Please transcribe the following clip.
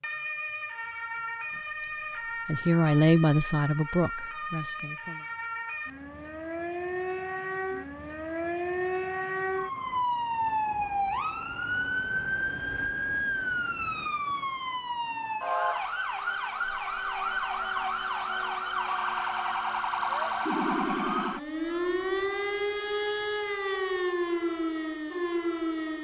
And here I lay by the side of a brook, resting from it.